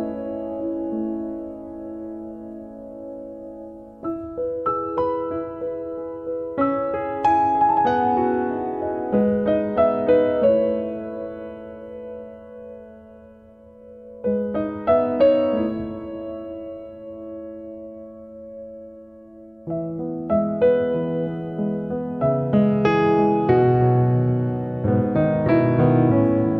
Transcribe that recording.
(no speech)